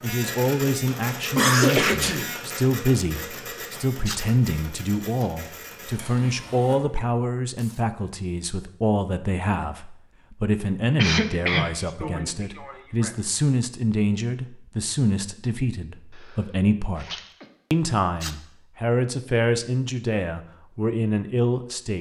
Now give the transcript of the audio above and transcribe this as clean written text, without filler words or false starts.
It is always in action and motion, still busy, still pretending to do all, to furnish all the powers and faculties with all that they have. But if an enemy dare rise up against it, it is the soonest endangered, the soonest defeated, of any part. Meantime, Herod's affairs in Judea were in an ill state.